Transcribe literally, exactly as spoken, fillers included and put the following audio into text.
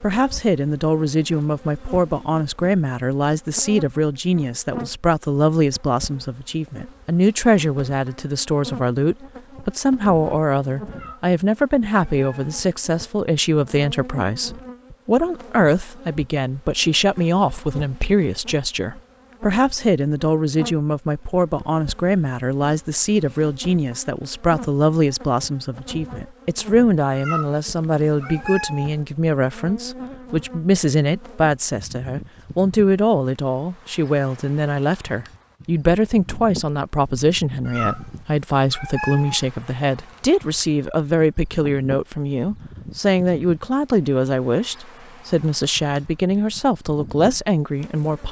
Perhaps hid in the dull residuum of my poor but honest grey matter lies the seed of real genius that will sprout the loveliest blossoms of achievement. A new treasure was added to the stores of our loot, but somehow or other, I have never been happy over the successful issue of the enterprise. "What on earth—" I began, but she shut me off with an imperious gesture. Perhaps hid in the dull residuum of my poor but honest grey matter lies the seed of real genius that will sprout the loveliest blossoms of achievement. It's ruined I am unless somebody'll be good to me and give me a reference, which Missus Innitt, bad cess to her, won't do at all, at all," she wailed, and then I left her. "You'd better think twice on that proposition, Henriette," I advised with a gloomy shake of the head. "Did receive a very peculiar note from you, saying that you would gladly do as I wished," said Missus Shadd, beginning herself to look less angry and more